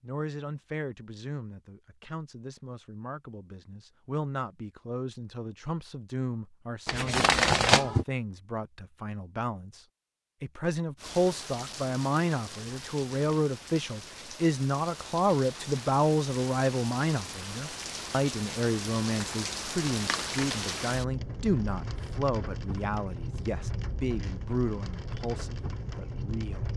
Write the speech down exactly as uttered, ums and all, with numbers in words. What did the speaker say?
Nor is it unfair to presume that the accounts of this most remarkable business will not be closed until the trumps of doom are sounded and all things brought to final balance. A present of coal stock by a mine operator to a railroad official is not a claw rip to the bowels of a rival mine operator. Light and airy romances, pretty and sweet and beguiling, do not flow, but realities, yes, big and brutal and repulsive, but real.